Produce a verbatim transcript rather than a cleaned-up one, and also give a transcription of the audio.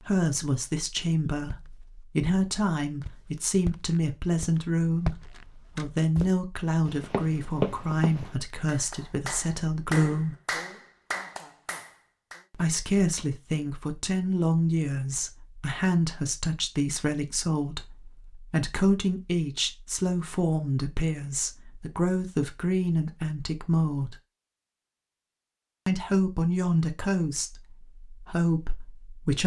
Hers was this chamber. In her time it seemed to me a pleasant room, for then no cloud of grief or crime had cursed it with a settled gloom. I scarcely think for ten long years a hand has touched these relics old, and coating each slow-formed appears the growth of green and antique mould. And hope on yonder coast, hope